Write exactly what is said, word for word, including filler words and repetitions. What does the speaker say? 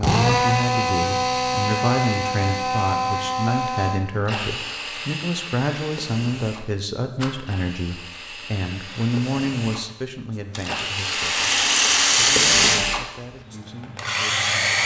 all he had to do in reviving the train of thought which the night had interrupted, Nicholas gradually summoned up his utmost energy, and, when the morning was sufficiently advanced for his purpose, he took that of using